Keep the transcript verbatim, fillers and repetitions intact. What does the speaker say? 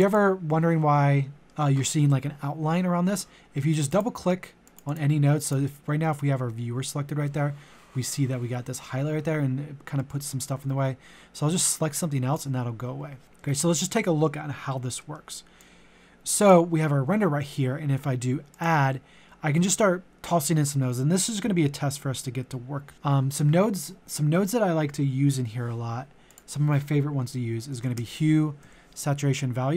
you ever wondering why uh, you're seeing like an outline around this? If you just double click on any node, so if, right now if we have our viewer selected right there, we see that we got this highlight right there and it kind of puts some stuff in the way. So I'll just select something else and that'll go away. Okay, so let's just take a look at how this works. So we have our render right here, and if I do add, I can just start tossing in some nodes, and this is going to be a test for us to get to work. Um, some nodes, some nodes that I like to use in here a lot, some of my favorite ones to use is going to be hue, saturation, value.